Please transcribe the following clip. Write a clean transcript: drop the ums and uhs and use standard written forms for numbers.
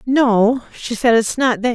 No, she said, it's not that.